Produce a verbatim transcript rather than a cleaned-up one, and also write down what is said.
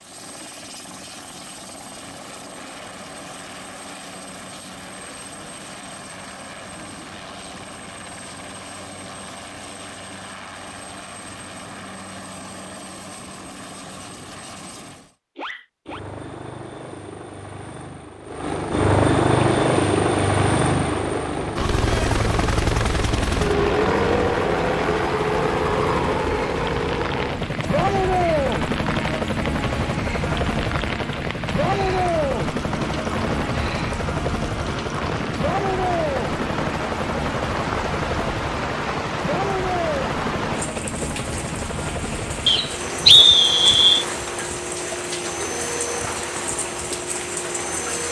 (no speech)